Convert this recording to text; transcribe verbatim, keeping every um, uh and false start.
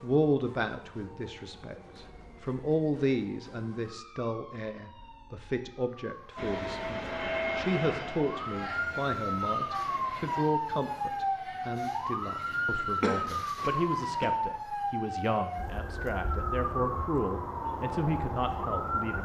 walled about with disrespect. From all these and this dull air, the fit object for dispute, she hath taught me, by her might, to draw comfort and delight. For Revolver. But he was a skeptic. He was young, abstract, and therefore cruel, and so he could not help leaving